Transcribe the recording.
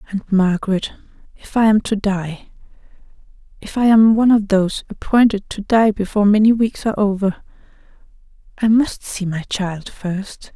And Margaret, if I am to die, if I am one of those appointed to die before many weeks are over, I must see my child first.